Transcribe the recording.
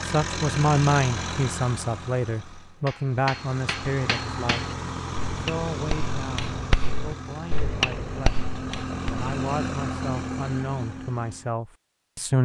Such was my mind, he sums up later, looking back on this period of his life, so weighed down, so blinded by the flesh, that I was myself unknown to myself.